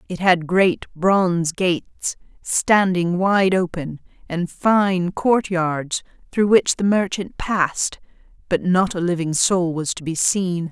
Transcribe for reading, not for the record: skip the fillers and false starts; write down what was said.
It had great bronze gates, standing wide open, and fine courtyards through which the merchant passed, but not a living soul was to be seen.